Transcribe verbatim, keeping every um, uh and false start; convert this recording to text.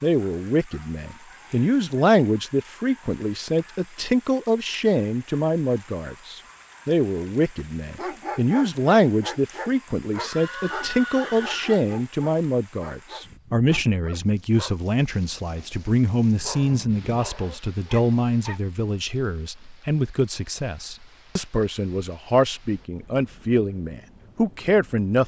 They were wicked men, and used language that frequently sent a tinkle of shame to my mudguards. They were wicked men, and used language that frequently sent a tinkle of shame to my mudguards. Our missionaries make use of lantern slides to bring home the scenes in the Gospels to the dull minds of their village hearers, and with good success. This person was a harsh-speaking, unfeeling man who cared for nothing